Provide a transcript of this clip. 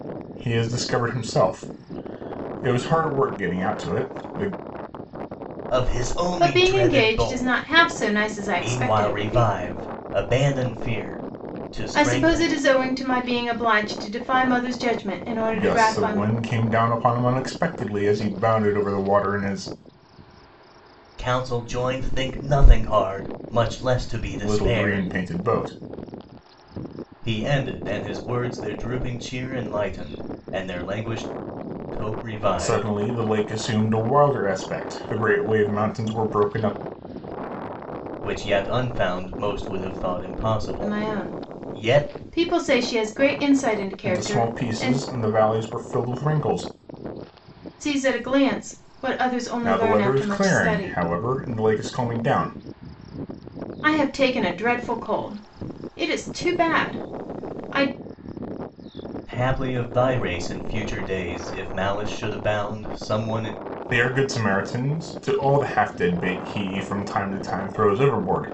he has discovered himself. It was hard work getting out to it. But being engaged is not half so nice as I expected. Meanwhile, revive. Abandon fear. I suppose it is owing to my being obliged to defy Mother's judgment in order to ratify. Yes, the wind came down upon him unexpectedly as he bounded over the water in his... Council joined think nothing hard, much less to be despaired. Little green-painted boat. He ended, and his words their drooping cheer enlightened, and their languished hope revived. Suddenly, the lake assumed a wilder aspect. The great wave mountains were broken up, which yet unfound most would have thought impossible. My own. Yet people say she has great insight into character. The small pieces and the valleys were filled with wrinkles. Sees at a glance what others only learn after much study. Now the weather is clearing, however, and the lake is calming down. I have taken a dreadful cold. It is too bad. Haply of thy race in future days, if malice should abound, someone... They are good Samaritans to all the half-dead bait he, from time to time, throws overboard.